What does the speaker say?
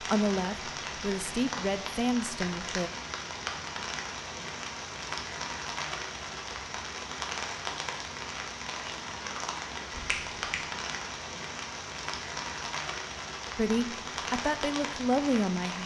On the left was a steep red sandstone cliff. Pretty? I thought they looked lovely on my head.